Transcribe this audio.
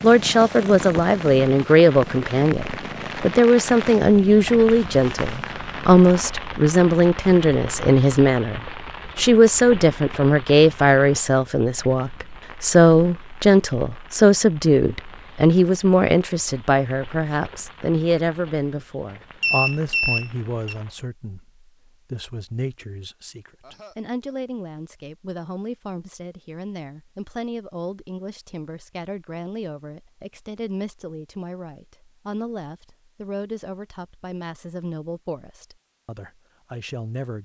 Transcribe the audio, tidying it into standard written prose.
Lord Shelford was a lively and agreeable companion, but there was something unusually gentle, almost resembling tenderness in his manner. She was so different from her gay, fiery self in this walk, so gentle, so subdued, and he was more interested by her, perhaps, than he had ever been before. On this point he was uncertain. This was nature's secret. An undulating landscape with a homely farmstead here and there, and plenty of old English timber scattered grandly over it, extended mistily to my right. On the left, the road is overtopped by masses of noble forest. Mother, I shall never